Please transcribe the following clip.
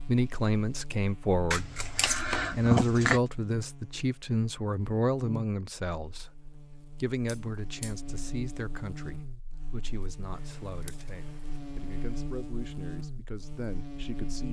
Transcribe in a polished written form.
Many claimants came forward, and as a result of this, the chieftains were embroiled among themselves, giving Edward a chance to seize their country, which he was not slow to take. Against the revolutionaries, because then she could see